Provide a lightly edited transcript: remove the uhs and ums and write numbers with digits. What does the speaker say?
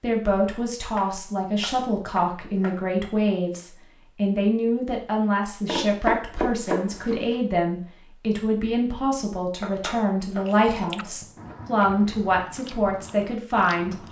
Their boat was tossed like a shuttlecock in the great waves, and they knew that unless the shipwrecked persons could aid them it would be impossible to return to the lighthouse. Clung to what supports they could find.